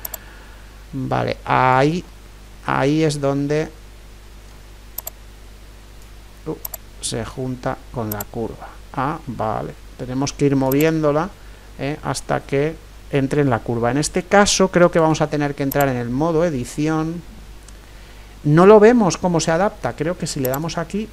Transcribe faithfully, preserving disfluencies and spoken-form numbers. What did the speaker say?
Vale, ahí, ahí es donde uh, se junta con la curva. Ah, vale, tenemos que ir moviéndola eh, hasta que entre en la curva. En este caso creo que vamos a tener que entrar en el modo edición. No lo vemos cómo se adapta, creo que si le damos aquí